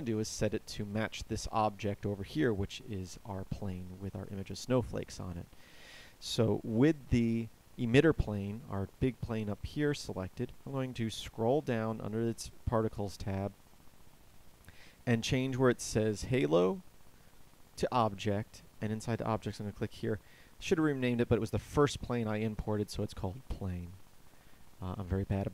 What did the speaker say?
do is set it to match this object over here, which is our plane with our image of snowflakes on it. So with the emitter plane, our big plane up here selected, I'm going to scroll down under its Particles tab and change where it says Halo to Object, and inside the objects I'm going to click here. Should have renamed it, but it was the first plane I imported, so it's called Plane. I'm very bad